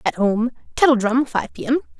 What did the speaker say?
At home, Kettledrum, 5 p.m.